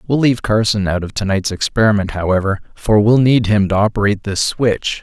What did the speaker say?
We'll leave Carson out of tonight's experiment, however, for we'll need him to operate this switch.